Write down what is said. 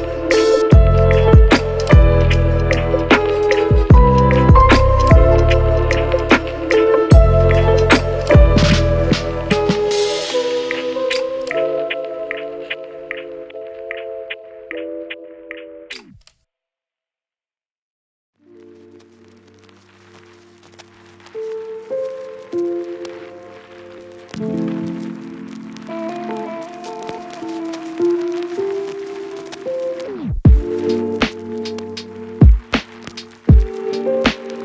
(no speech)